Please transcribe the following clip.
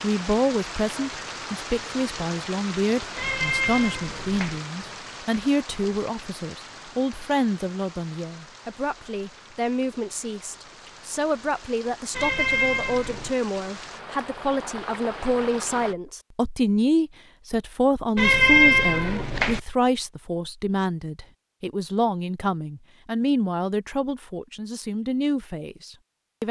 Wee Ball was present, conspicuous by his long beard and astonishment to the Indians, and here too were officers, old friends of Laudonnière. Abruptly, their movement ceased, so abruptly that the stoppage of all the ordered turmoil had the quality of an appalling silence. Ottigny set forth on his fool's errand with thrice the force demanded. It was long in coming, and meanwhile their troubled fortunes assumed a new phase.